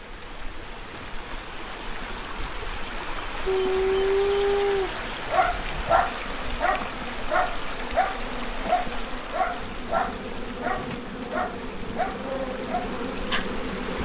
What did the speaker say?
(no speech)